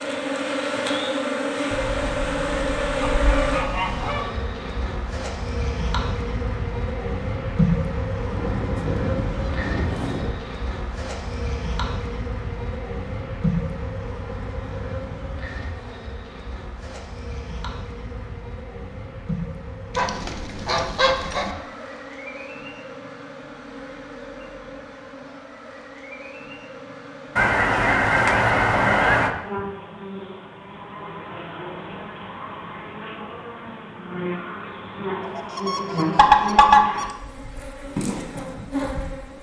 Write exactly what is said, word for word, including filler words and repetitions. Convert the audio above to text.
(no speech)